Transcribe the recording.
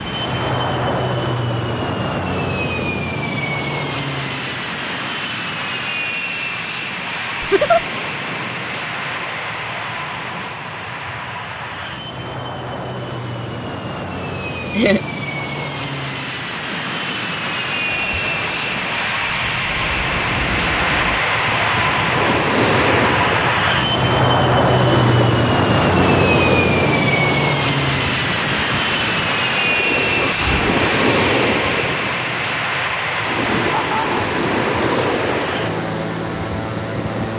(no speech)